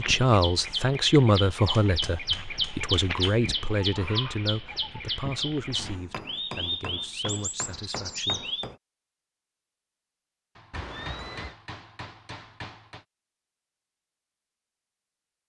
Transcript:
Charles thanks your mother for her letter. It was a great pleasure to him to know that the parcel was received and gave so much satisfaction.